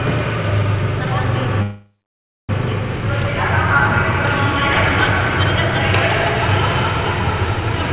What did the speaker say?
(no speech)